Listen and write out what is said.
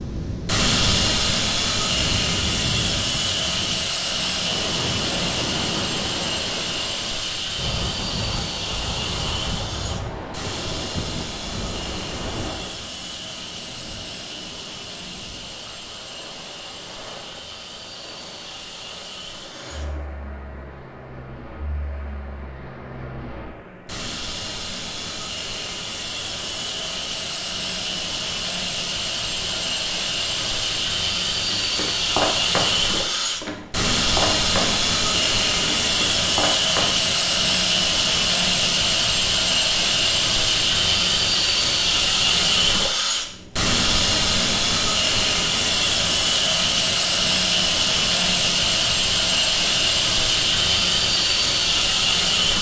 (no speech)